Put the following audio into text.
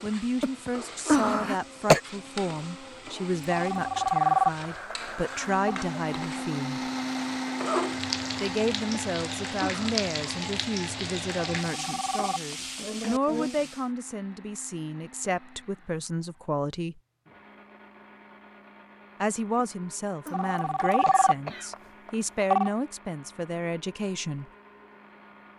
When Beauty first saw that frightful form, she was very much terrified, but tried to hide her fear. They gave themselves 1,000 airs and refused to visit other merchants' daughters, nor would they condescend to be seen except with persons of quality. As he was himself a man of great sense, he spared no expense for their education.